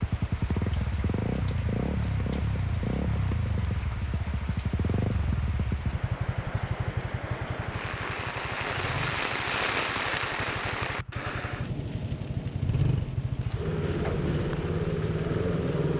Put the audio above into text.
(no speech)